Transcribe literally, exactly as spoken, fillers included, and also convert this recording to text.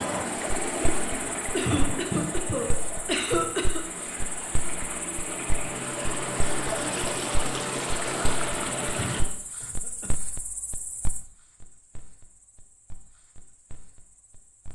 (no speech)